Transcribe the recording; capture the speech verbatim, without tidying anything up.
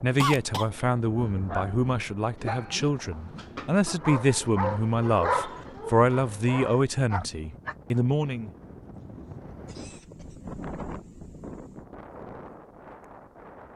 Never yet have I found the woman by whom I should like to have children, unless it be this woman whom I love, for I love thee, O eternity. In the morning...